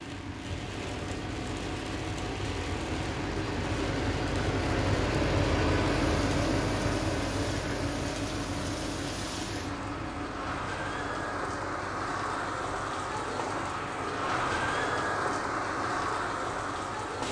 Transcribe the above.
(no speech)